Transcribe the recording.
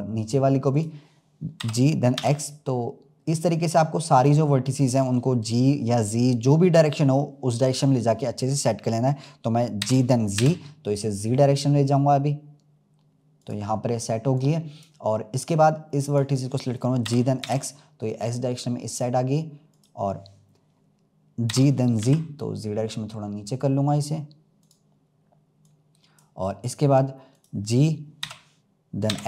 नीचे वाली को भी G देन X। तो इस तरीके से आपको सारी जो वर्टिसेस हैं उनको G या Z जो भी डायरेक्शन हो उस डायरेक्शन में ले जाके अच्छे से सेट कर लेना है। तो मैं G देन Z, तो इसे Z डायरेक्शन में ले जाऊंगा अभी, तो यहाँ पर ये सेट हो गई है। और इसके बाद इस वर्टिसेस को सिलेक्ट करूँगा G देन X, तो ये X डायरेक्शन में इस साइड आ गई, और G देन Z, तो Z डायरेक्शन में थोड़ा नीचे कर लूँगा इसे, और इसके बाद G देन